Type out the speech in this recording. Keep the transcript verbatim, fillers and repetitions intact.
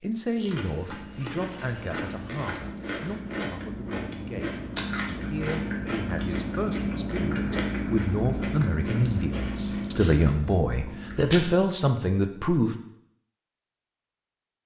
In sailing north, he dropped anchor at a harbour not far from the Golden Gate. Here he had his first experience with North American Indians. Still a young boy, there befell something that proved